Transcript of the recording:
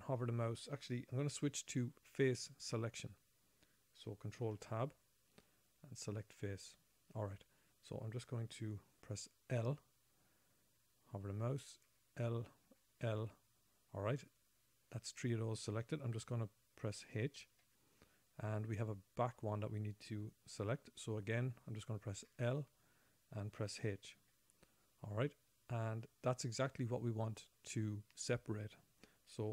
hover the mouse. Actually, I'm going to switch to face selection. So Control Tab and select face. All right. So I'm just going to press L, hover the mouse, L, L. All right. That's 3 of those selected. I'm just going to press H, and we have a back one that we need to select. So again, I'm just going to press L and press H. All right. And that's exactly what we want to separate. So